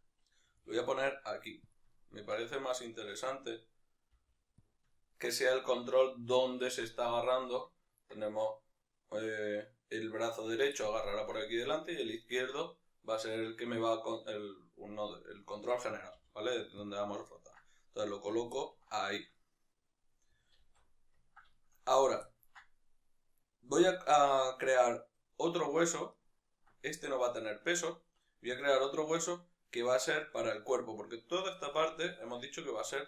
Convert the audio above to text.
Lo voy a poner aquí. Me parece más interesante que sea el control donde se está agarrando. Tenemos el brazo derecho agarrará por aquí delante y el izquierdo va a ser el que me va con el control general, ¿vale? Donde vamos a frotar. Entonces lo coloco ahí. Ahora voy a crear otro hueso. Este no va a tener peso. Voy a crear otro hueso que va a ser para el cuerpo, porque toda esta parte hemos dicho que va a ser